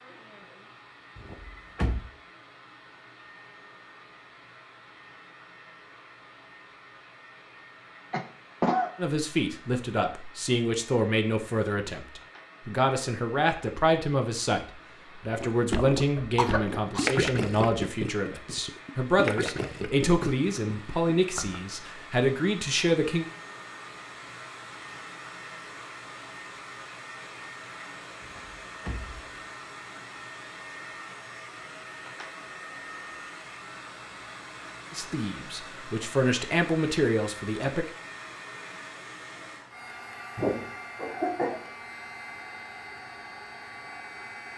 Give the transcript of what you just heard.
Of his feet lifted up, seeing which Thor made no further attempt. The goddess in her wrath deprived him of his sight, but afterwards relenting, gave him in compensation the knowledge of future events. Her brothers, Eteocles and Polynices, had agreed to share the king. Thebes, which furnished ample materials for the epic.